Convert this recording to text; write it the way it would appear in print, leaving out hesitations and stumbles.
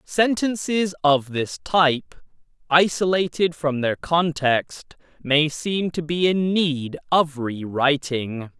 Sentences of this type, isolated from their context, may seem to be in need of rewriting.